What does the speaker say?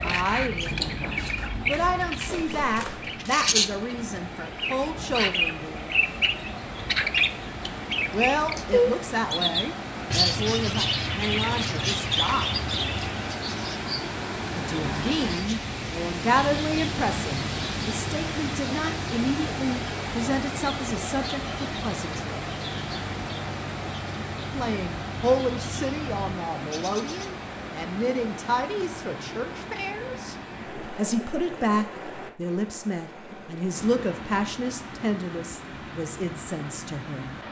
I remember. But I don't see that. That was a reason for cold shouldering me. Well, it looks that way, as long as I can hang on to this job. To a dean, though undoubtedly impressive, the statement did not immediately present itself as a subject for pleasantry. Playing Holy City on the melodeon and knitting tidies for church fairs? As he put it back, their lips met, and his look of passionate tenderness was incense to her.